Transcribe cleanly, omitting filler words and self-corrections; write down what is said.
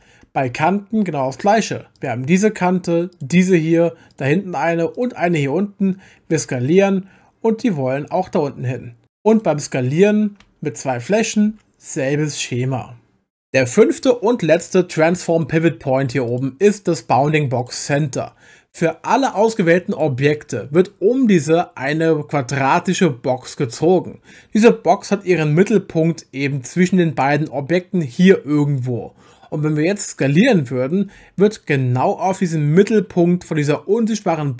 Bei Kanten genau das gleiche. Wir haben diese Kante, diese hier, da hinten eine und eine hier unten. Wir skalieren und die wollen auch da unten hin. Und beim Skalieren mit 2 Flächen, selbes Schema. Der 5. und letzte Transform Pivot Point hier oben ist das Bounding Box Center. Für alle ausgewählten Objekte wird um diese eine quadratische Box gezogen. Diese Box hat ihren Mittelpunkt eben zwischen den beiden Objekten hier irgendwo. Und wenn wir jetzt skalieren würden, wird genau auf diesen Mittelpunkt von dieser unsichtbaren